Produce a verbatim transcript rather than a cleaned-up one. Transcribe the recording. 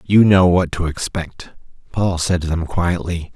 You know what to expect," Paul said to them quietly.